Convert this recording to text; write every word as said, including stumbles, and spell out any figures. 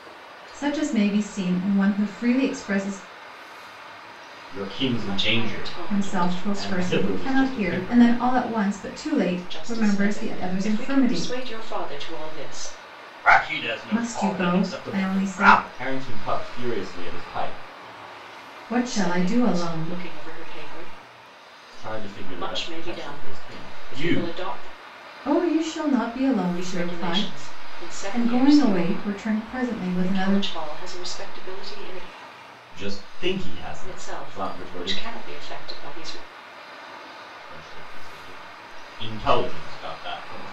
such as may be seen in one who freely expresses your king's in danger himself to a person who cannot hear, and then all at once, but too late, remembers the other's infirmity. Persuade your father to all this. Must you go? I only say. Harrington puffed furiously at his pipe. What shall I do alone? Looking over her paper. Trying to figure the best may be done. You. Oh, you shall not be alone, she replied. And going away, returned presently with another. Has a respectability in it. Just think he has it itself, which cannot be affected by these intelligence about that.